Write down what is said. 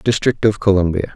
District of Columbia.